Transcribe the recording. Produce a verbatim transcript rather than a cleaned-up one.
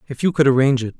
if you could arrange it.